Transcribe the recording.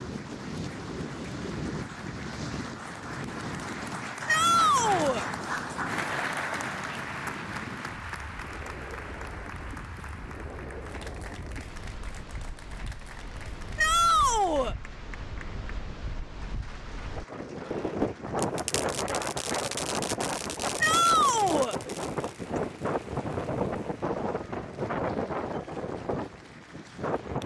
(no speech)